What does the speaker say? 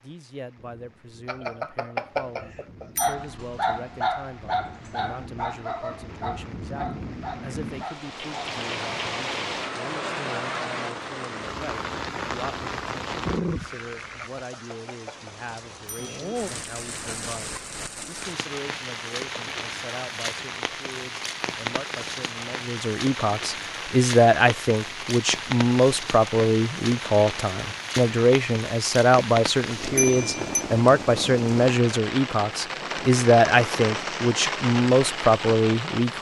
These yet by their presumed and apparent equality serve as well to reckon time by, though not to measure the parts of duration exactly, as if they could be proved to be without dimension. To understand any time or eternity right, we ought to consider what idea it is we have of duration and how we go by it. This consideration of duration is set out by certain periods and marked by certain measures or epochs is that, I think, which most properly we call time. Of duration as set out by certain periods and marked by certain measures or epochs is that, I think, which most properly we call